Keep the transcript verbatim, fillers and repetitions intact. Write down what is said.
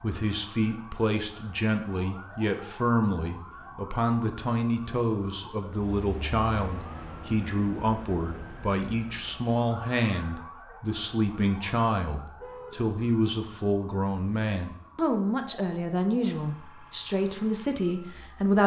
with his feet placed gently yet firmly upon the tiny toes of the little child, he drew upward by each small hand the sleeping child till he was a full-grown man. Home much earlier than usual, straight from the city, and without